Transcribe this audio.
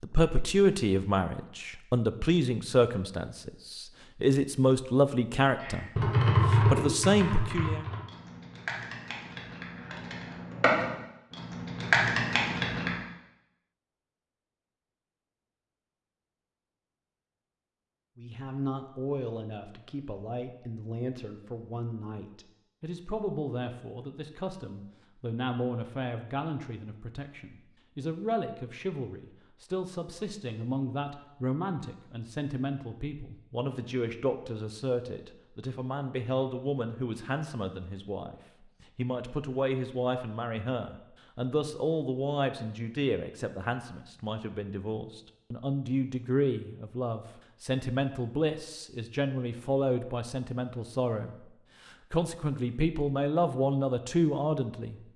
The perpetuity of marriage, under pleasing circumstances, is its most lovely character, but of the same peculiar... We have not oil enough to keep a light in the lantern for one night. It is probable, therefore, that this custom, though now more an affair of gallantry than of protection, is a relic of chivalry still subsisting among that romantic and sentimental people. One of the Jewish doctors asserted that if a man beheld a woman who was handsomer than his wife, he might put away his wife and marry her, and thus all the wives in Judea, except the handsomest, might have been divorced. An undue degree of love. Sentimental bliss is generally followed by sentimental sorrow. Consequently, people may love one another too ardently,